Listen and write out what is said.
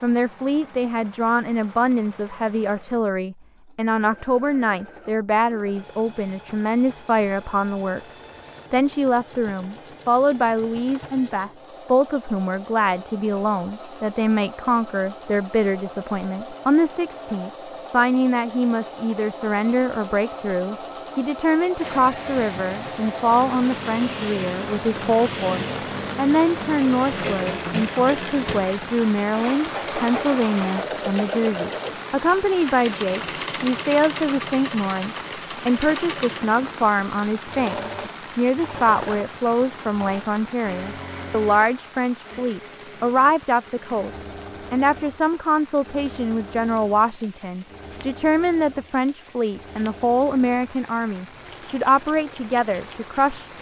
From their fleet they had drawn an abundance of heavy artillery, and on October 9 their batteries opened a tremendous fire upon the works. Then she left the room, followed by Louise and Beth, both of whom were glad to be alone that they might conquer their bitter disappointment. On the 16th, finding that he must either surrender or break through, he determined to cross the river and fall on the French rear with his whole force, and then turn northward and force his way through Maryland, Pennsylvania, and New Jersey. Accompanied by Jake, he sailed to the St. Lawrence and purchased a snug farm on its banks, near the spot where it flows from Lake Ontario. The large French fleet arrived off the coast, and after some consultation with General Washington, determined that the French fleet and the whole American army should operate together to crush